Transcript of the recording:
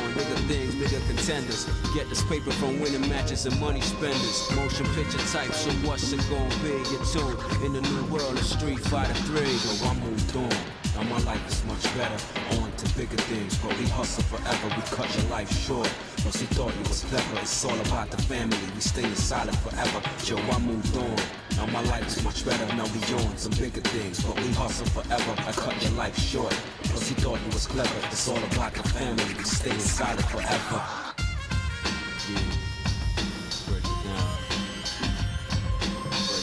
Bigger things, bigger contenders. Get this paper from winning matches and money spenders. Motion picture type, so what's it gonna be? You're tuned in the new world of Street Fighter 3. So I moved on, now my life is much better. On to bigger things, but we hustle forever. We cut your life short, cause you thought you was clever. It's all about the family, we stay silent forever. Yo, I moved on, now my life is much better. Now we on some bigger things, but we hustle forever. I cut your life short, cause you thought you was clever. It's all about the family, we stay silent forever. Yeah.